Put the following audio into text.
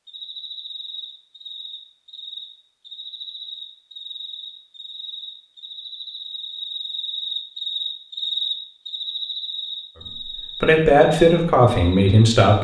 But a bad fit of coughing made him stop